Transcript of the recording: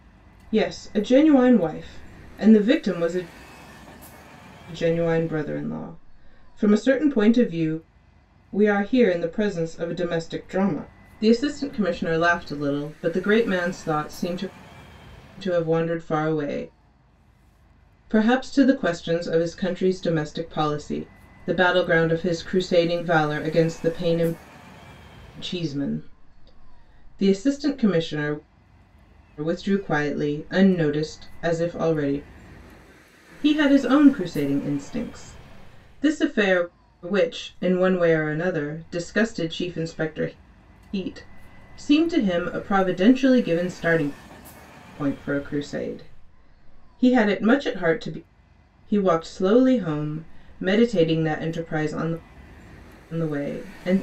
Yes, a genuine wife, and the victim was a genuine brother-in-law. From a certain point of view, we are here in the presence of a domestic drama. The Assistant Commissioner laughed a little, but the great man's thoughts seemed to have wandered far away, perhaps to the questions of his country's domestic policy, the battleground of his crusading valor against the Paynim Cheeseman. The Assistant Commissioner withdrew quietly, unnoticed, as if already. He had his own crusading instincts. This affair, which, in one way or another, disgusted Chief Inspector Heat, seemed to him a providentially given starting point for a crusade. He had it much at heart to be. He walked slowly home, meditating that enterprise on the way, and